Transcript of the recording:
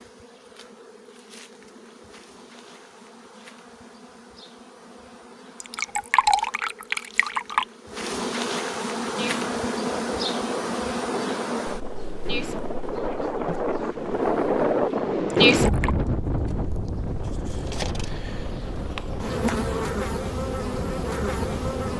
(no speech)